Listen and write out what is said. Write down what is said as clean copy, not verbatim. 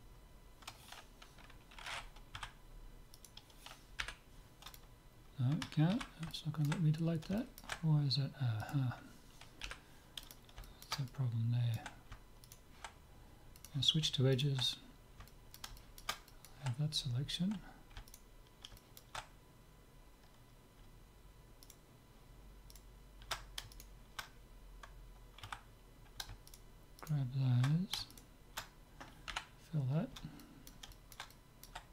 No, it can't. It's not going to let me delete that. Why is that? That's a problem there. I'll switch to edges. Have that selection. Grab those. Fill that.